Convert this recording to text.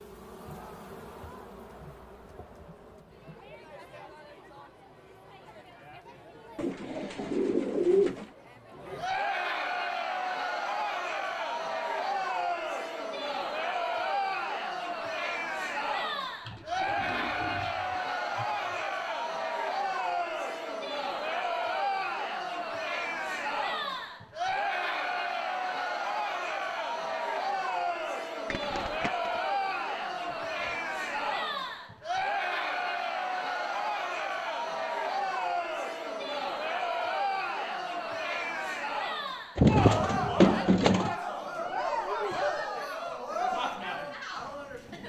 (no speech)